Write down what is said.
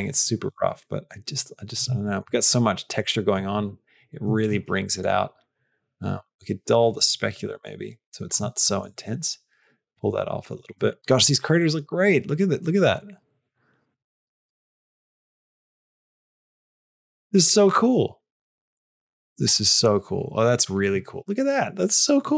It's super rough, but I just don't know. We've got so much texture going on. It really brings it out. We could dull the specular maybe, so it's not so intense. Pull that off a little bit. Gosh, these craters look great. Look at that. Look at that. This is so cool. This is so cool. Oh, that's really cool. Look at that. That's so cool.